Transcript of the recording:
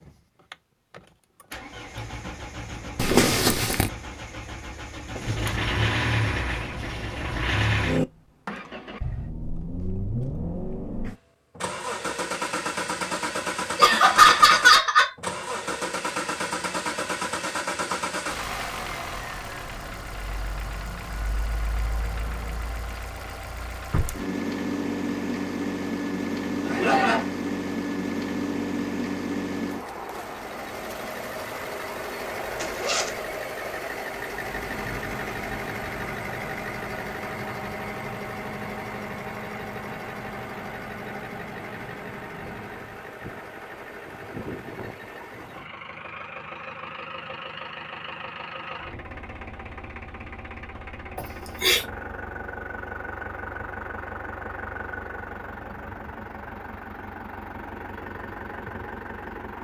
(no speech)